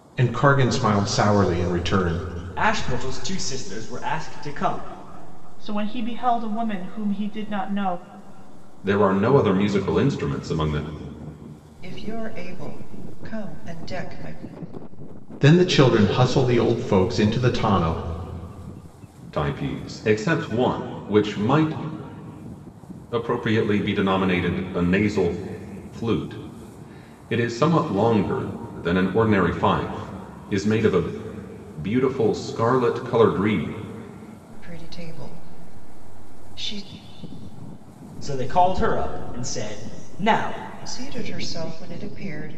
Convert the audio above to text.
And Cargan smiled sourly in return. Ashbottle's 2 sisters were asked to come. So when he beheld a woman whom he did not know... There are no other musical instruments among them. If you are able, come and deck me. Then the children hustle the old folks into the tonneau. Tipes, except one, which might appropriately be denominated a nasal flute. It is somewhat longer than an ordinary fife, is made of a beautiful scarlet-colored reed. Pretty table. So they called her up and said, "Now," seated herself when it appeared,